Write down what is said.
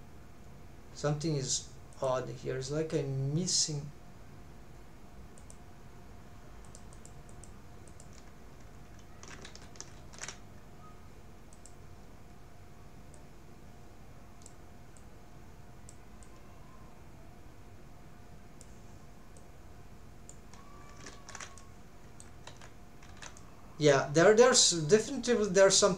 Something is odd here. It's like I'm missing. Yeah, there's definitely some